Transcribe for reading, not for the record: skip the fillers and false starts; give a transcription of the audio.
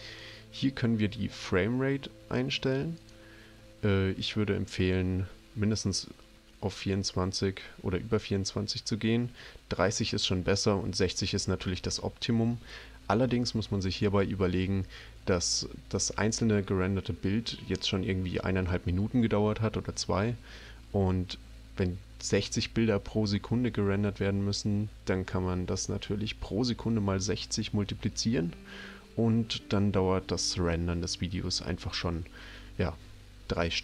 Hier können wir die Framerate einstellen. Ich würde empfehlen, mindestens auf 24 oder über 24 zu gehen. 30 ist schon besser und 60 ist natürlich das Optimum. Allerdings muss man sich hierbei überlegen, dass das einzelne gerenderte Bild jetzt schon irgendwie 1,5 Minuten gedauert hat oder 2. Und wenn 60 Bilder pro Sekunde gerendert werden müssen, dann kann man das natürlich pro Sekunde mal 60 multiplizieren und dann dauert das Rendern des Videos einfach schon 3 Stunden.